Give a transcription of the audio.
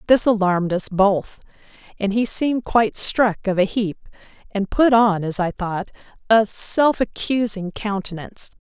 This alarmed us both, and he seemed quite struck of a heap, and put on, as I thought, a self-accusing countenance.